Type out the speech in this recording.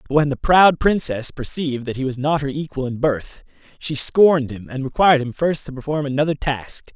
When the proud princess perceived that he was not her equal in birth, she scorned him and required him first to perform another task,